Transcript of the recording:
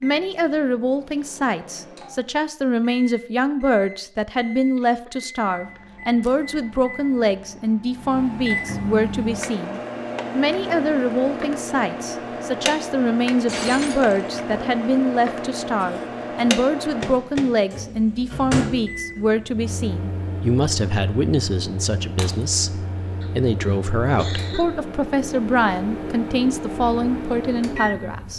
Many other revolting sights, such as the remains of young birds that had been left to starve, and birds with broken legs and deformed beaks were to be seen. Many other revolting sights, such as the remains of young birds that had been left to starve, and birds with broken legs and deformed beaks were to be seen. You must have had witnesses in such a business, and they drove her out. The report of Professor Bryan contains the following pertinent paragraphs.